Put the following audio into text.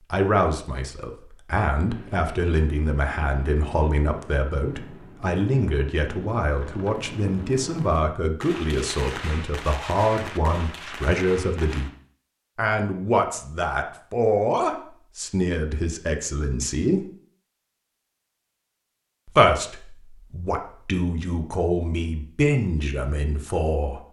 I roused myself, and, after lending them a hand in hauling up their boat, I lingered yet a while to watch them disembark a goodly assortment of the hard-won treasures of the deep. "And what's that for?" sneered His Excellency. "First, what do you call me Benjamin for?"